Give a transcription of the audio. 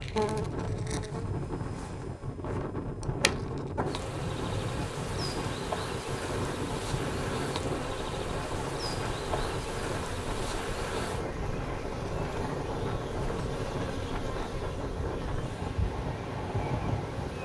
(no speech)